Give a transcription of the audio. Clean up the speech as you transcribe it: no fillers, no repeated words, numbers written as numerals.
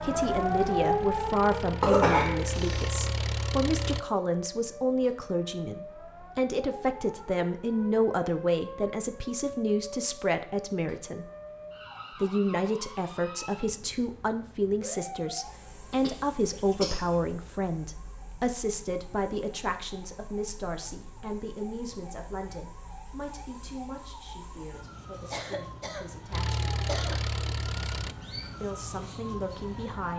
Kitty and Lydia were far from envying Miss Lucas, for Mr. Collins was only a clergyman, and it affected them in no other way than as a piece of news to spread at Meryton. The united efforts of his two unfeeling sisters and of his overpowering friend, assisted by the attractions of Miss Darcy and the amusements of London, might be too much, she feared, for the strength of his attachment. There was something lurking behind